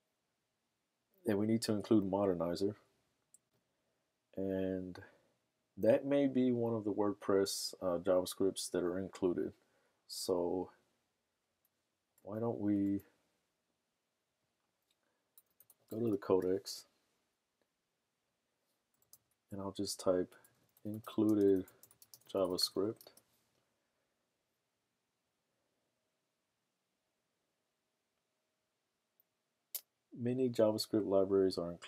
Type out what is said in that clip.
And we need to include Modernizer. And that may be one of the WordPress JavaScripts that are included. So why don't we go to the codex, and I'll just type included JavaScript. Many JavaScript libraries are included.